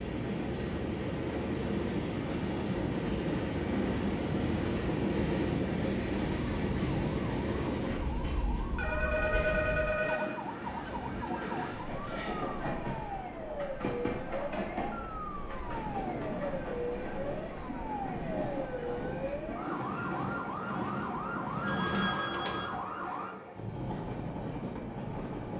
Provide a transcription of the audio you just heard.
(no speech)